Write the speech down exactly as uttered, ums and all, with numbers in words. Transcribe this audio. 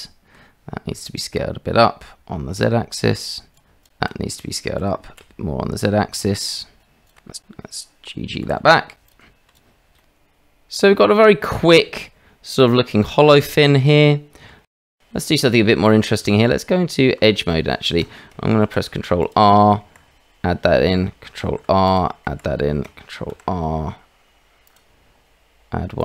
That needs to be scaled a bit up on the z-axis. That needs to be scaled up more on the z-axis. Let's, let's G G that back. So we've got a very quick sort of looking hollow fin here. Let's do something a bit more interesting here. Let's go into edge mode actually. I'm going to press Control R, add that in, Control R, add that in, Control R, add one